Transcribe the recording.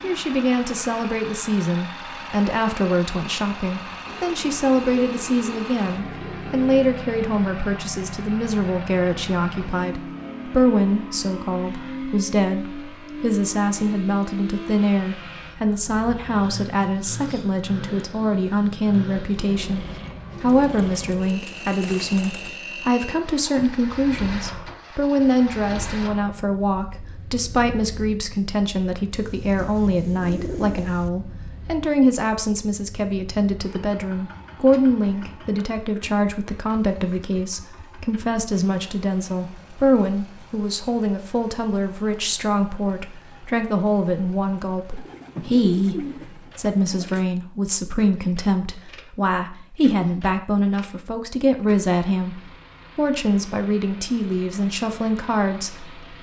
Here she began to celebrate the season, and afterwards went shopping. Then she celebrated the season again, and later carried home her purchases to the miserable garret she occupied. Berwin, so called, was dead. His assassin had melted into thin air, and the silent house had added a second legend to its already uncanny reputation. "However, Mr. Link," added Lucien, "I have come to certain conclusions." Berwin then dressed and went out for a walk, despite Miss Greeb's contention that he took the air only at night, like an owl, and during his absence Mrs. Kebby attended to the bedroom. Gordon Link, the detective charged with the conduct of the case, confessed as much to Denzil. Berwin, who was holding a full tumbler of rich, strong port, drank the whole of it in one gulp. "He," said Mrs. Vrain, with supreme contempt, "why, he hadn't backbone enough for folks to get riz at him." Fortunes by reading tea leaves and shuffling cards,